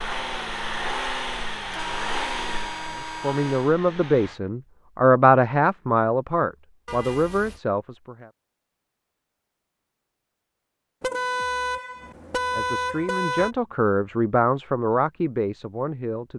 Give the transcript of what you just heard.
forming the rim of the basin, are about a half mile apart, while the river itself is perhaps. As the stream in gentle curves rebounds from the rocky base of one hill to